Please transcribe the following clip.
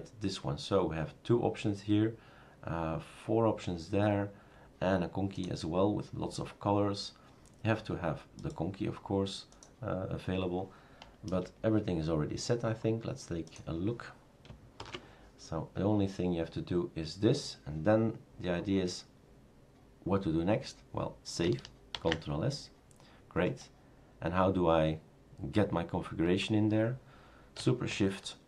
this one. So we have 2 options here, 4 options there, and a Conky as well with lots of colors. You have to have the Conky, of course, available, but everything is already set, I think. Let's take a look. So the only thing you have to do is this, and then the idea is what to do next. Well, save, Ctrl S, great. And how do I get my configuration in there? Super Shift